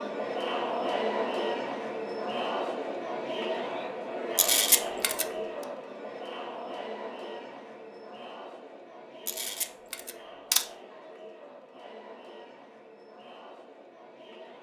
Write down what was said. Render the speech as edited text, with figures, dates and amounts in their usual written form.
(no speech)